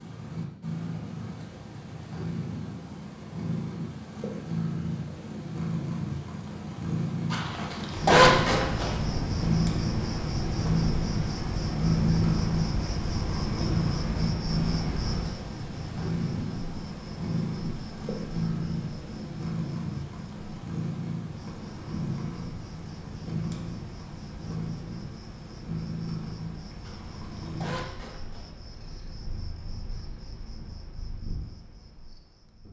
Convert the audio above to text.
(no speech)